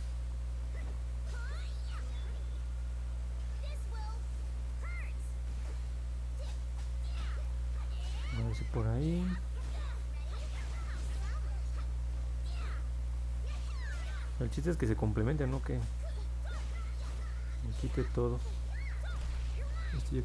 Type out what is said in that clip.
Voy a ver si por ahí. El chiste es que se complementen, no que me quite todo.